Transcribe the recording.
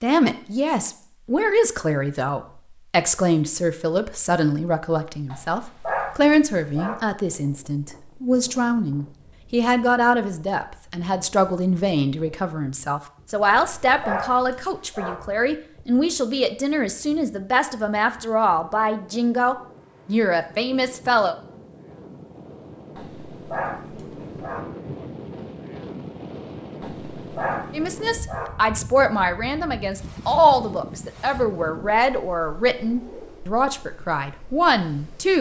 Damn it, yes. Where is Clary, though?" exclaimed Sir Philip, suddenly recollecting himself. Clarence Hervey, at this instant, was drowning. He had got out of his depth, and had struggled in vain to recover himself. "So I'll step and call a coach for you, Clary, and we shall be at dinner as soon as the best of 'em after all, by jingo! You're a famous fellow." Famousness? I'd sport my random against all the books that ever were read or written. Rochfort cried, 1, 2.